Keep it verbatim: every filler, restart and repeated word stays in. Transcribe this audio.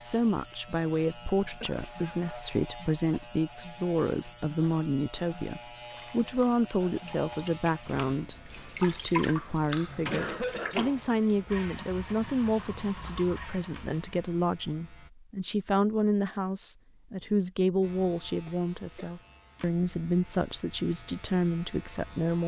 So much by way of portraiture is necessary to present the explorers of the modern Utopia, which will unfold itself as a background to these two inquiring figures. Having signed the agreement, there was nothing more for Tess to do at present than to get a lodging, and she found one in the house at whose gable wall she had warmed herself. Her offerings had been such that she was determined to accept no more.